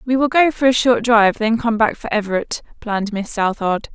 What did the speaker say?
"We will go for a short drive, then come back for Everett," planned Miss Southard.